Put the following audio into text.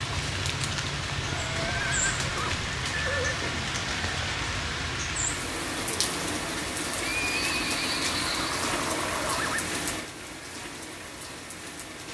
(no speech)